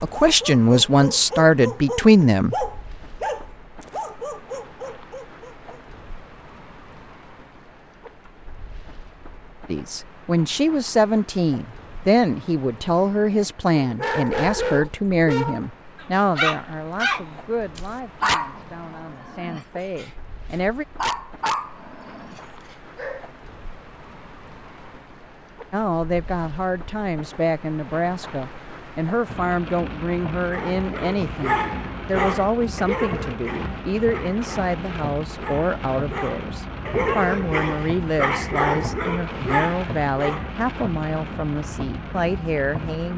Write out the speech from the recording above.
A question was once started between them. When she was 17, then he would tell her his plan and ask her to marry him. Now there are lots of good live plants down on the Santa Fe, and now they've got hard times back in Nebraska, and her farm don't bring her in anything. There was always something to do, either inside the house or out of doors. The farm where Marie lives lies in a narrow valley, half a mile from the sea. Light hair hanging